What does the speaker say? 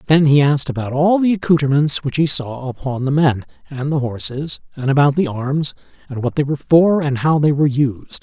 Then he asked about all the accoutrements which he saw upon the men and the horses, and about the arms, and what they were for, and how they were used.